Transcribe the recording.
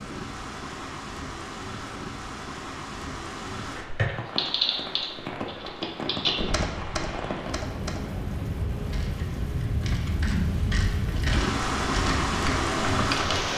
(no speech)